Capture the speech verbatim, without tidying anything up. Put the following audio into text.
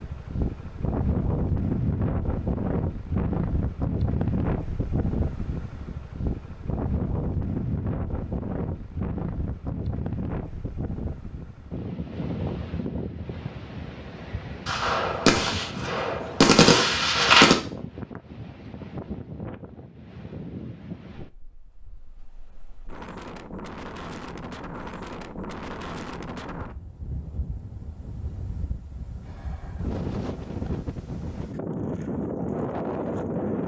(no speech)